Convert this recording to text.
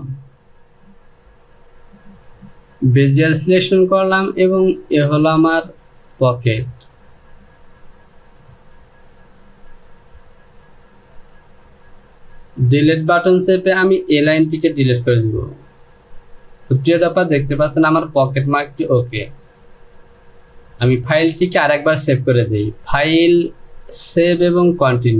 Bezier selection করলাম এবং এ হলো আমার পকেট। ডিলিট বাটন চেপে আমি এই লাইনটিকে ডিলিট করে দিব। তো প্রিয় দর্শক দেখতে পাচ্ছেন আমার পকেট মার্কটি ওকে। আমি ফাইলটিকে আরেকবার সেভ করে দেই, ফাইল সেভ এবং কন্টিনিউ।